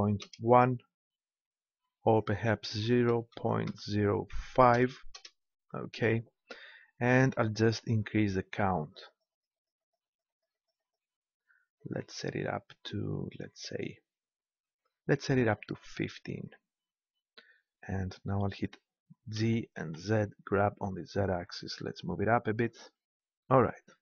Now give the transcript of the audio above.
0.1 or perhaps 0.05. okay, and I'll just increase the count. Let's set it up to, let's set it up to 15. And now I'll hit Z and Z, grab on the Z axis. Let's move it up a bit. Alright,